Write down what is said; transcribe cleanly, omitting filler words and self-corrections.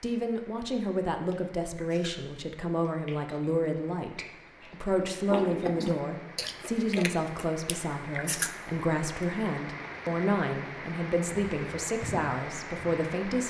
Stephen, watching her with that look of desperation which had come over him like a lurid light, approached slowly from the door, seated himself close beside her, and grasped her hand. Or 9, and had been sleeping for 6 hours before the faintest